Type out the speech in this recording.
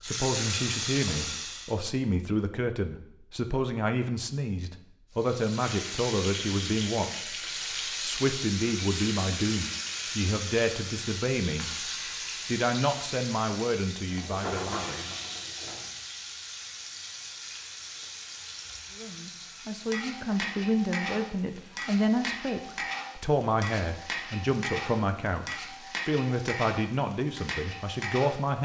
Supposing she should hear me, or see me through the curtain, supposing I even sneezed, or that her magic told her that she was being watched. Swift indeed would be my doom. Ye have dared to disobey me. Did I not send my word unto you by the lie? I saw you come to the window and opened it, and then I spoke. Tore my hair and jumped up from my couch, feeling that if I did not do something, I should go off my head.